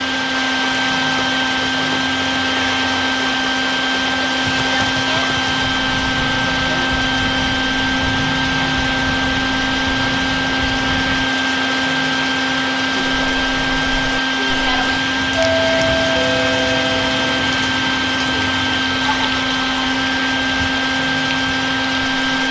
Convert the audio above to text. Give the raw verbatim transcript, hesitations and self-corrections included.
(no speech)